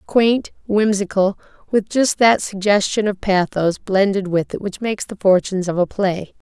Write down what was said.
quaint, whimsical, with just that suggestion of pathos blended with it which makes the fortunes of a play.